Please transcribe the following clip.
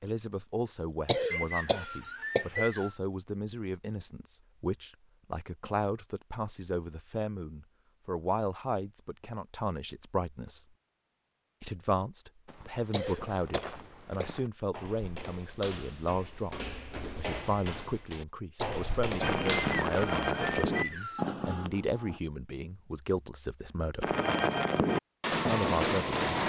Elizabeth also wept and was unhappy, but hers also was the misery of innocence, which, like a cloud that passes over the fair moon, for a while hides but cannot tarnish its brightness. It advanced, the heavens were clouded, and I soon felt the rain coming slowly in large drops, but its violence quickly increased. I was firmly convinced of my own murder that Justine, and indeed every human being, was guiltless of this murder. None of our judges,